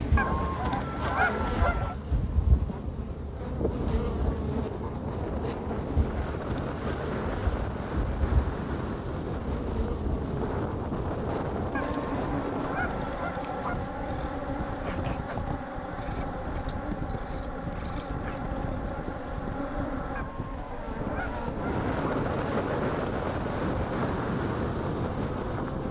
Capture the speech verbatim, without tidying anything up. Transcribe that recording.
(no speech)